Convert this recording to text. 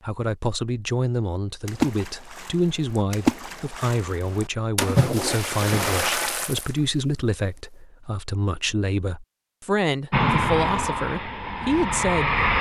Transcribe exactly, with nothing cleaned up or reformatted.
How could I possibly join them on to the little bit, two inches wide, of ivory on which I work with so fine a brush as produces little effect after much labour? Friend, the philosopher, he had said,